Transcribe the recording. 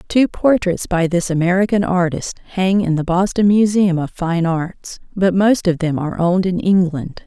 2 portraits by this American artist hang in the Boston Museum of Fine Arts, but most of them are owned in England.